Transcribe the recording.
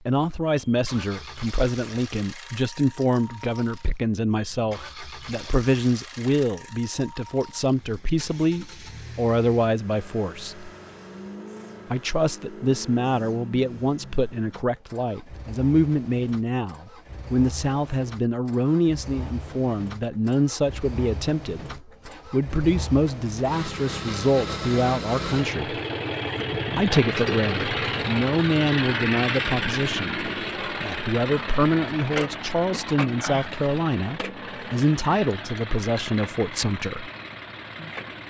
An authorized messenger from President Lincoln just informed Governor Pickens and myself that provisions will be sent to Fort Sumter peaceably or otherwise by force. I trust that this matter will be at once put in a correct light as a movement made now, when the South has been erroneously informed that none such would be attempted, would produce most disastrous results throughout our country. I take it for granted no man will deny the proposition that whoever permanently holds Charleston in South Carolina is entitled to the possession of Fort Sumter.